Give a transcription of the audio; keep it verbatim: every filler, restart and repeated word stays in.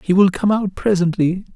He will come out presently.